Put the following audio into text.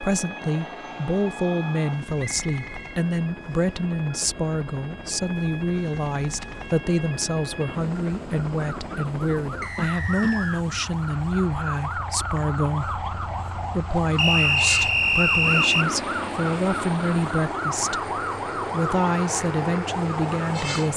Presently, both old men fell asleep, and then Breton and Spargo suddenly realized that they themselves were hungry and wet and weary. "I have no more notion than you have, Spargo," replied Myers. "Preparations for a rough and ready breakfast," with eyes that eventually began to glisten.